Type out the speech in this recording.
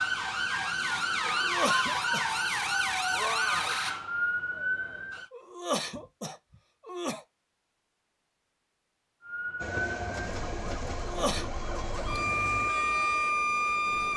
(no speech)